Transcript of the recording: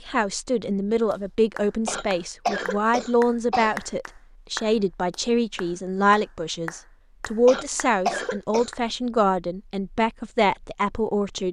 house stood in the middle of a big open space with wide lawns about it, shaded by cherry trees and lilac bushes. Toward the south, an old-fashioned garden, and back of that the apple orchard.